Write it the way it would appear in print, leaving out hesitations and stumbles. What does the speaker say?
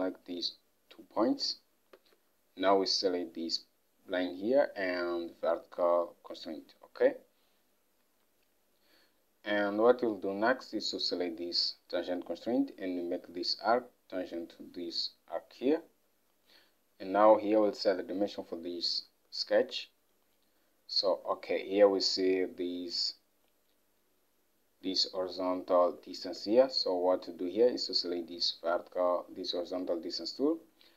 select these 2 points. Now we select this line here and vertical constraint. Okay. And what we'll do next is to select this tangent constraint and we make this arc tangent to this arc here. And now here we'll set the dimension for this sketch. So okay, here we see this horizontal distance here. So what to do here is to select this horizontal distance tool